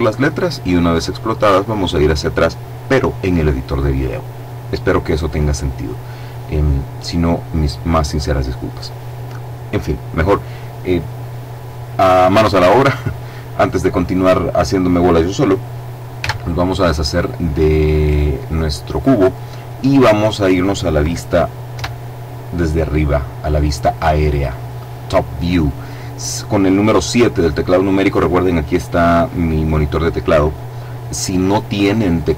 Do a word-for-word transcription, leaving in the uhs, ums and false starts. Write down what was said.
las letras y una vez explotadas vamos a ir hacia atrás, pero en el editor de video. Espero que eso tenga sentido. Eh, si no, mis más sinceras disculpas. En fin, mejor eh, a manos a la obra. Antes de continuar haciéndome bola yo solo, nos vamos a deshacer de nuestro cubo y vamos a irnos a la vista desde arriba, a la vista aérea, Top View, con el número siete del teclado numérico. Recuerden, aquí está mi monitor de teclado. Si no tienen teclado